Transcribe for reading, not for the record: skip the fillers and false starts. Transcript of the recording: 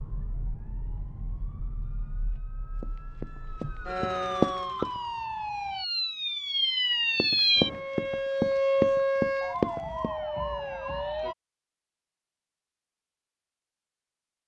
(no speech)